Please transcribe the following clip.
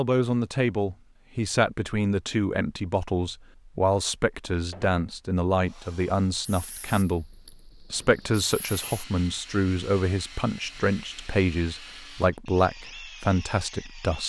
elbows on the table, he sat between the two empty bottles, while spectres danced in the light of the unsnuffed candle. Spectres such as Hoffmann strews over his punch-drenched pages like black, fantastic dust.